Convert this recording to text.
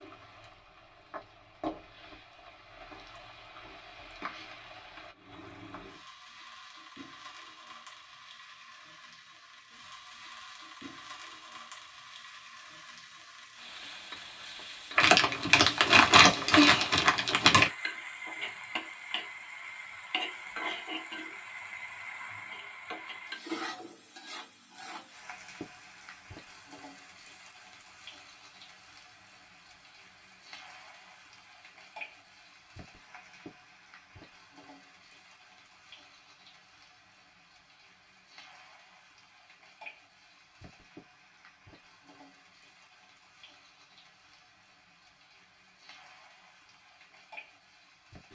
(no speech)